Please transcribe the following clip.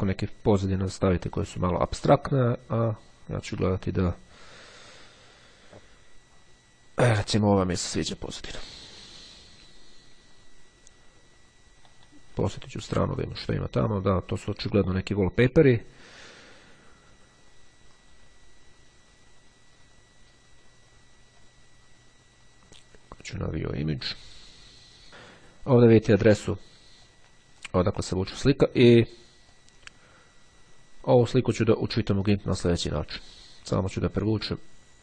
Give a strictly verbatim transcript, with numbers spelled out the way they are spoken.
ako neke pozadine stavite koje su malo apstraktne, a ja ću gledati da recimo ova mi se sviđa pozadina. Posjetit ću stranu da imam što ima tamo, da, to su očigledno neki wallpaperi. Ću na view image. Ovdje vidite adresu odakle se vuče slika i ovu sliku ću da učvitam u GIMP na sljedeći način. Samo ću da prevučem